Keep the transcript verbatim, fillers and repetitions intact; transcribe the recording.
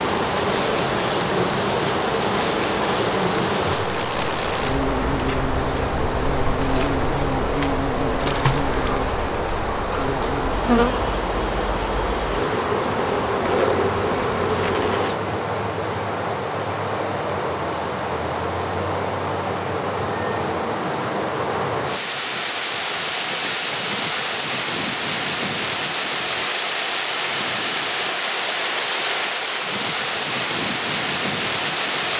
(no speech)